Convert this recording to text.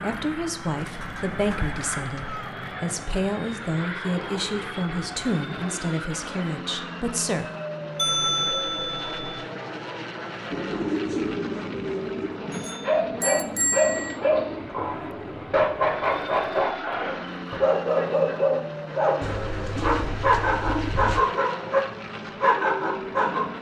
After his wife, the banker, descended, as pale as though he had issued from his tomb instead of his carriage. "But, sir,"